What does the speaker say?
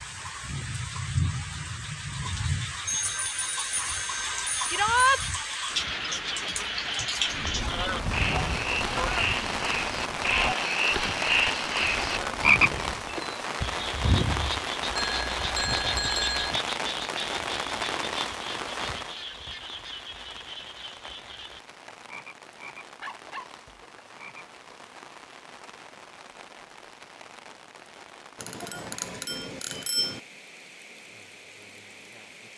Get up!